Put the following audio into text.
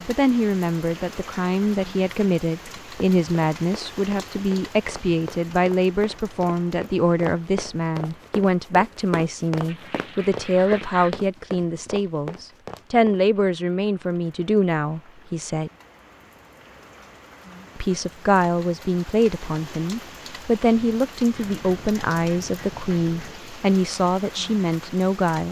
But then he remembered that the crime that he had committed in his madness would have to be expiated by labors performed at the order of this man. He went back to Mycenae with a tale of how he had cleaned the stables. 10 labors remain for me to do now, he said. A piece of guile was being played upon him, but then he looked into the open eyes of the queen, and he saw that she meant no guile.